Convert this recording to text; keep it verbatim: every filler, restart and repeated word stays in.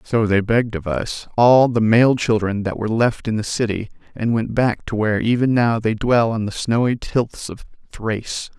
So they begged of us, all the male children that were left in the city, and went back to where even now they dwell on the snowy tilths of Thrace.